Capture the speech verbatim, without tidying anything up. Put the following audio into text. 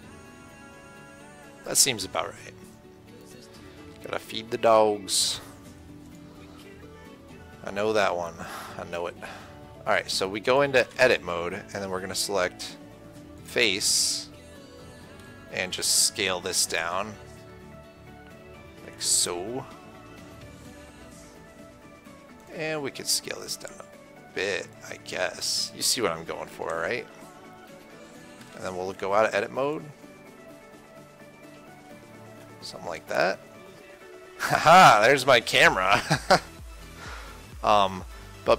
That seems about right. Gotta feed the dogs. I know that one. I know it. Alright, so we go into edit mode, and then we're gonna select face, and just scale this down. Like so. And we could scale this down a bit, I guess. You see what I'm going for, right? And then we'll go out of edit mode. Something like that. Haha, there's my camera. um, but